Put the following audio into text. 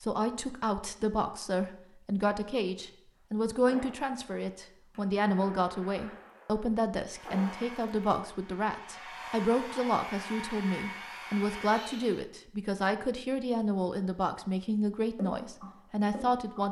So I took out the boxer and got a cage and was going to transfer it when the animal got away. Opened that desk and take out the box with the rat. I broke the lock as you told me and was glad to do it because I could hear the animal in the box making a great noise and I thought it wanted